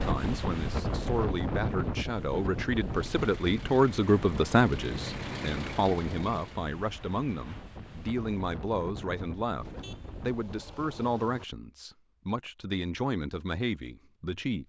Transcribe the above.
times when this sorely battered shadow retreated precipitately towards a group of the savages, and following him up, I rushed among them, dealing my blows right and left. They would disperse in all directions, much to the enjoyment of Mehevi, the chief.